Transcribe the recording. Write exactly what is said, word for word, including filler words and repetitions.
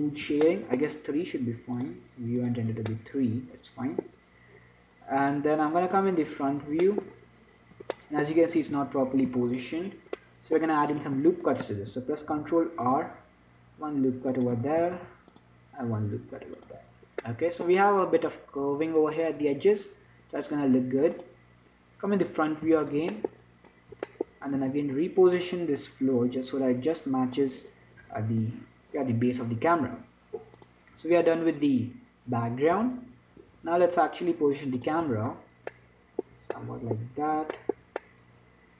sharing, I guess three should be fine. View and gender to be three, that's fine. And then I'm going to come in the front view, and as you can see it's not properly positioned, so we're going to add in some loop cuts to this. So press Control R, one loop cut over there and one loop cut over there. Okay, so we have a bit of curving over here at the edges, so that's going to look good. Come in the front view again, and then again reposition this floor just so that it just matches at the, at the base of the camera. So we are done with the background. Now let's actually position the camera somewhat like that.